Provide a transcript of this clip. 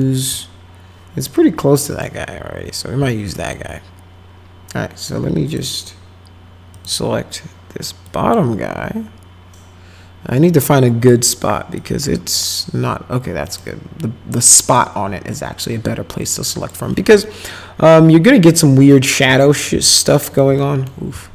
use, it's pretty close to that guy already, so we might use that guy. All right, so let me just select this bottom guy. I need to find a good spot because it's not, okay, that's good. The spot on it is actually a better place to select from because you're gonna get some weird shadow stuff going on. Oof.